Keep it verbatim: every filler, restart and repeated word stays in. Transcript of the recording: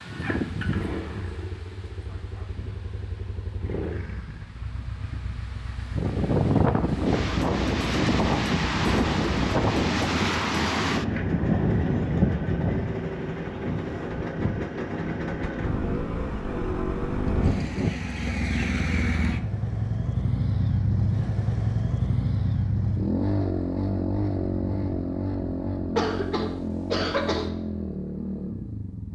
(no speech)